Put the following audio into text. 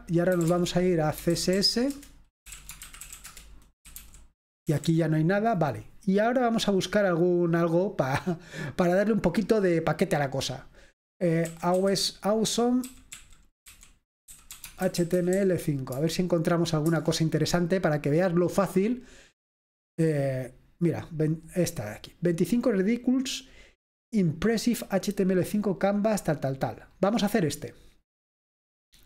Y ahora nos vamos a ir a CSS. Y aquí ya no hay nada, vale. Y ahora vamos a buscar algo para darle un poquito de paquete a la cosa. Always awesome HTML5. A ver si encontramos alguna cosa interesante para que veas lo fácil. Mira, esta de aquí. 25 ridiculous impressive HTML5 canvas tal. Vamos a hacer este.